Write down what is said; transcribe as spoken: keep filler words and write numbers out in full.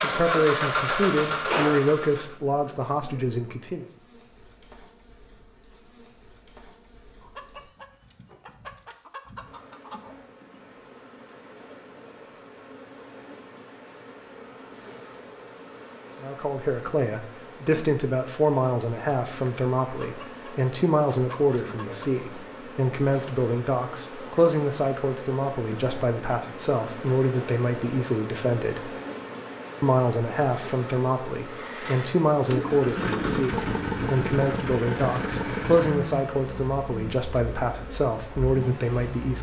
The preparations completed, Yuri Locust lodged the hostages in Katyn. Now called Heraclea, distant about four miles and a half from Thermopylae, and two miles and a quarter from the sea, and commenced building docks, closing the side towards Thermopylae just by the pass itself, in order that they might be easily defended. Miles and a half from Thermopylae, and two miles and a quarter from the sea, and commenced building docks, closing the side towards Thermopylae just by the pass itself, in order that they might be easily